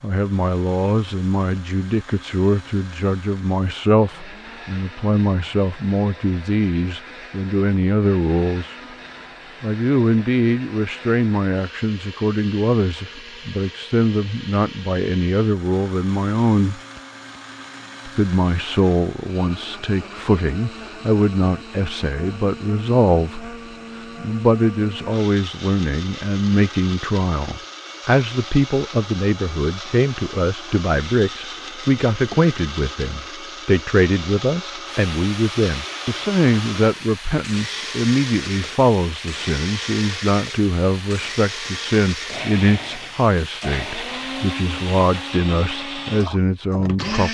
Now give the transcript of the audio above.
I have my laws and my judicature to judge of myself, and apply myself more to these than to any other rules. I do, indeed, restrain my actions according to others, but extend them not by any other rule than my own. Could my soul once take footing, I would not essay, but resolve. But it is always learning and making trial. As the people of the neighborhood came to us to buy bricks, we got acquainted with them. They traded with us, and we with them. The saying that repentance immediately follows the sin seems not to have respect to sin in its highest state, which is lodged in us as in its own proper